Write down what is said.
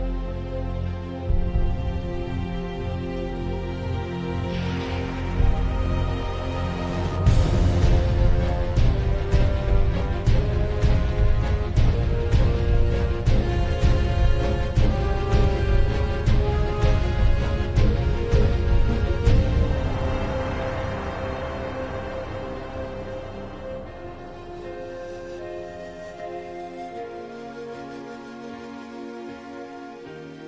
(no speech)